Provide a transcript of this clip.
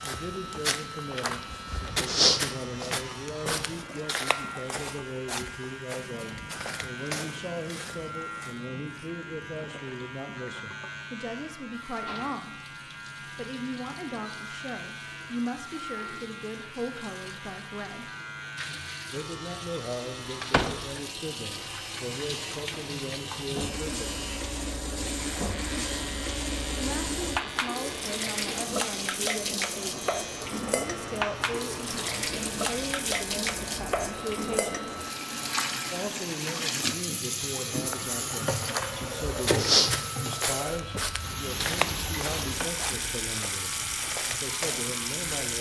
The judges would be quite wrong. But if you want a dog to show, you must be sure to get a good whole-colored dark red. They did not know how to get Joseph understood them, for he had constantly run through with them. The master was the smallest red on the other one of the living stages. He knew the skill of 40 computers, and the carrier of the winners was traveling to occasion. Also remember the dreams that he had had about them. So the spies, you are going to see how defenseless the land is. They said to him, "No, my lord."